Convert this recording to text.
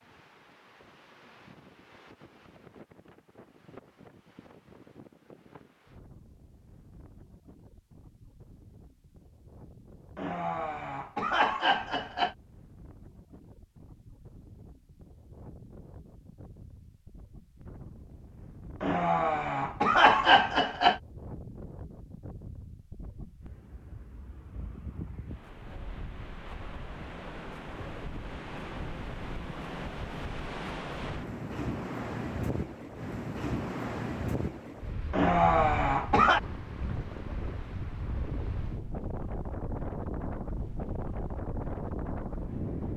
(no speech)